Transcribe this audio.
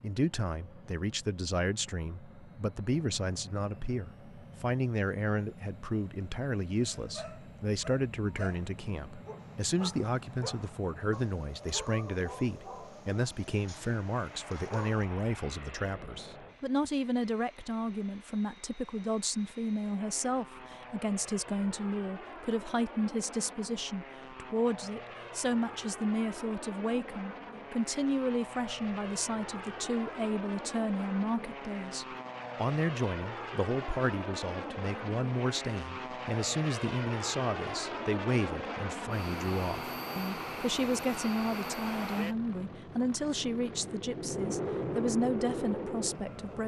In due time, they reached the desired stream, but the beaver signs did not appear. Finding their errand had proved entirely useless, they started to return into camp. As soon as the occupants of the fort heard the noise, they sprang to their feet, and thus became fair marks for the unerring rifles of the trappers. But not even a direct argument from that typical Dodgson female herself against his going to law could have heightened his disposition towards it so much as the mere thought of Wakem, continually freshened by the sight of the two able attorney on market days. On their joining, the whole party resolved to make one more stand, and as soon as the Indians saw this, they wavered and finally drew off. For she was getting rather tired and hungry, and until she reached the gypsies, there was no definite prospect of